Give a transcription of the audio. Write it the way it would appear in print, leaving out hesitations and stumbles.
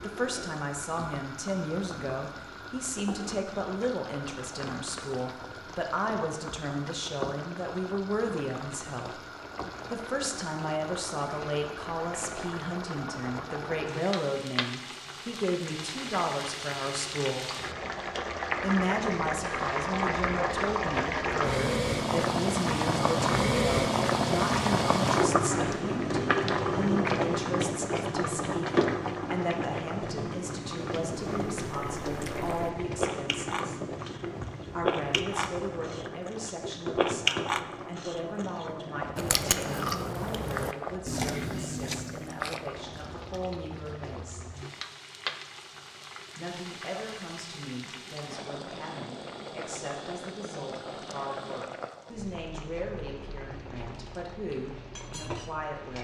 The first time I saw him 10 years ago, he seemed to take but little interest in our school, but I was determined to show him that we were worthy of his help. The first time I ever saw the late Collis P. Huntington, the great railroad man, he gave me $2 for our school. Imagine my surprise when the general told me that these meetings were to be held not in the interests of Hampton, but in the interests of Tuskegee, and that the Hampton Institute was to be responsible for all the expenses. Our graduates go to work in every section of the South, and whatever knowledge might be obtained in the library would serve to assist in the elevation of the whole Negro race. Nothing ever comes to me that is worth having, except as the result of hard work, whose names rarely appear in print, but who, in a quiet way,